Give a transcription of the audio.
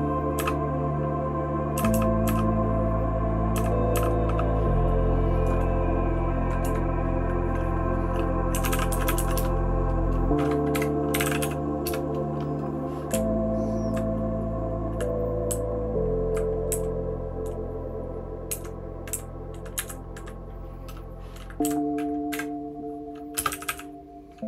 (no speech)